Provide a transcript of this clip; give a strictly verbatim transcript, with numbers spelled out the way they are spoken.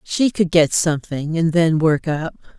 She could get something and then work up.